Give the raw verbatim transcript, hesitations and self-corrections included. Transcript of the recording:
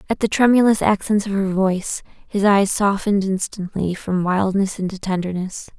At the tremulous accents of her voice, his eyes softened instantly from wildness into tenderness.